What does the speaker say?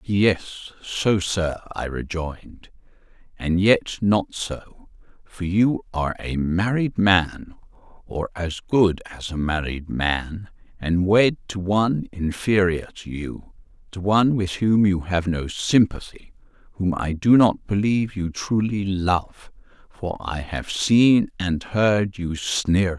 "Yes, so, sir," I rejoined, "and yet not so, for you are a married man, or as good as a married man, and wed to one inferior to you, to one with whom you have no sympathy, whom I do not believe you truly love, for I have seen and heard you sneer